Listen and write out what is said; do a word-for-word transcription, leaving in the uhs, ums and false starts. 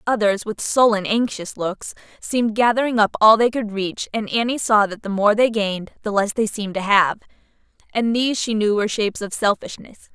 Others, with sullen, anxious looks, seemed gathering up all they could reach, and Annie saw that the more they gained, the less they seemed to have. And these she knew were shapes of selfishness.